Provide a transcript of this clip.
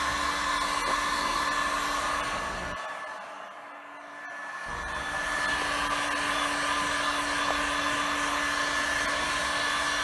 (no speech)